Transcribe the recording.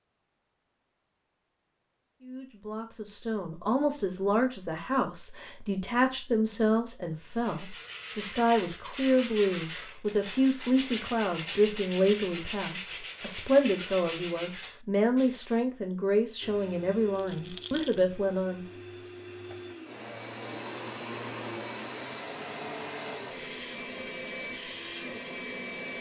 Huge blocks of stone, almost as large as a house, detached themselves and fell. The sky was clear blue, with a few fleecy clouds drifting lazily past. A splendid fellow he was, manly strength and grace showing in every line. Elizabeth went on.